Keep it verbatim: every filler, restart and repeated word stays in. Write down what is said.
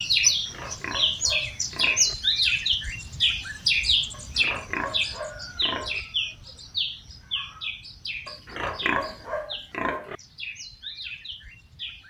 (no speech)